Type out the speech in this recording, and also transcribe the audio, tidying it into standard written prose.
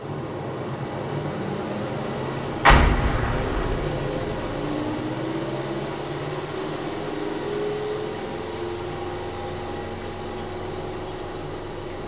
(no speech)